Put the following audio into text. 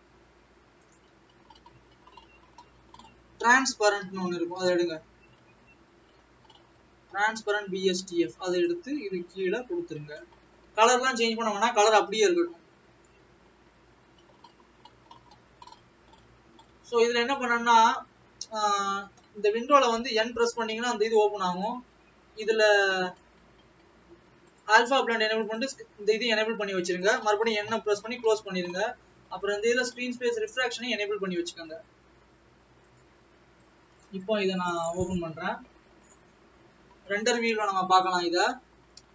டிரான்ஸ்பரண்ட்னு ஒன்று இருக்கும், அதை எடுங்க. டிரான்ஸ்பரண்ட் BSTF அதை எடுத்து இது கீழே கொடுத்துருங்க. கலர்லாம் சேஞ்ச் பண்ண வேணா, கலர் அப்படியே இருக்கட்டும். ஸோ இதில் என்ன பண்ணணும்னா, இந்த விண்டோவில் வந்து N ப்ரெஸ் பண்ணிங்கன்னா அந்த இது ஓப்பன் ஆகும். இதில் ஆல்ஃபா பிளான்ட் எனேபிள் பண்ணிட்டு இந்த இது எனேபிள் பண்ணி வச்சிருங்க. மறுபடியும் N ப்ரெஸ் பண்ணி க்ளோஸ் பண்ணிடுங்க. அப்புறம் இந்த இதில் ஸ்க்ரீன் ஸ்பேஸ் ரிஃப்ராக்ஷனை எனேபிள் பண்ணி வச்சுக்கோங்க. இப்போ இதை நான் ஓப்பன் பண்ணுறேன். ரெண்டர் வியூவில் நம்ம பார்க்கலாம். இதை